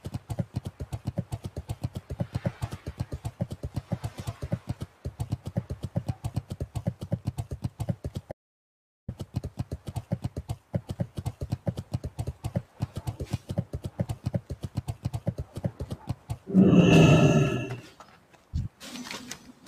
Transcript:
(no speech)